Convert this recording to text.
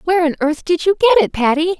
Where on earth did you get it, Patty?